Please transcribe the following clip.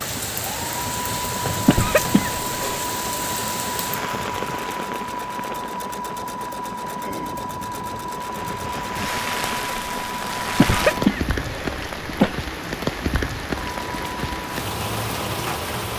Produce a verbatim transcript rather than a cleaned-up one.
(no speech)